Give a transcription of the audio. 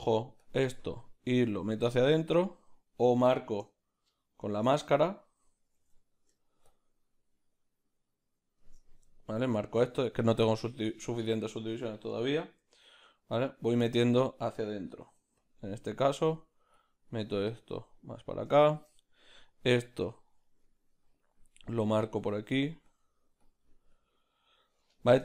cojo esto y lo meto hacia adentro, o marco con la máscara, ¿vale? Marco esto, es que no tengo suficientes subdivisiones todavía, ¿vale? Voy metiendo hacia adentro. En este caso, meto esto más para acá, esto lo marco por aquí, ¿vale?